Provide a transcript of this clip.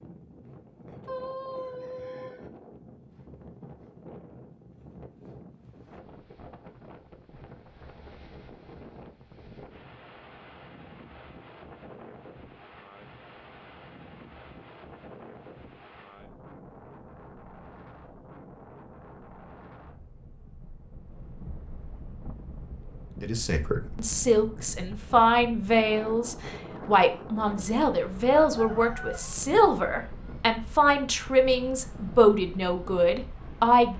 It is sacred. Silks and fine veils. Why, Mamselle, their veils were worked with silver, and fine trimmings boded no good. I